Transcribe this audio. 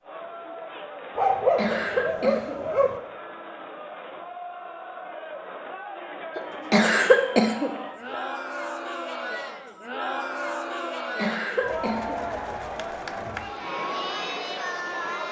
(no speech)